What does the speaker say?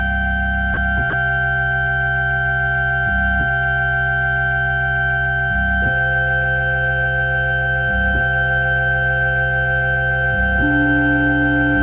(no speech)